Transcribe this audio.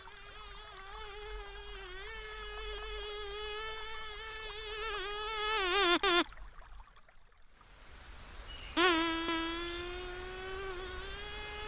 (no speech)